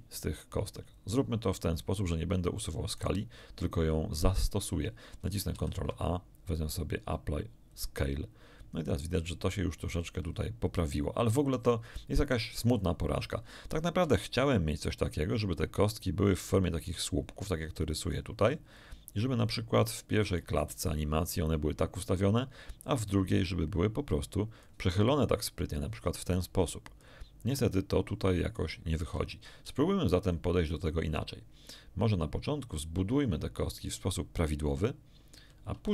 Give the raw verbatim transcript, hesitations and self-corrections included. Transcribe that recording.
z tych kostek. Zróbmy to w ten sposób, że nie będę usuwał skali, tylko ją zastosuję. Nacisnę kontrol A, wezmę sobie Apply Scale. No i teraz widać, że to się już troszeczkę tutaj poprawiło, ale w ogóle to jest jakaś smutna porażka. Tak naprawdę chciałem mieć coś takiego, żeby te kostki były w formie takich słupków, tak jak to rysuję tutaj, i żeby na przykład w pierwszej klatce animacji one były tak ustawione, a w drugiej, żeby były po prostu przechylone tak sprytnie, na przykład w ten sposób. Niestety to tutaj jakoś nie wychodzi. Spróbujmy zatem podejść do tego inaczej. Może na początku zbudujmy te kostki w sposób prawidłowy, a później